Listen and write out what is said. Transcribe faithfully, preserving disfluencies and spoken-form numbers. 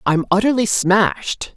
I'm utterly smashed.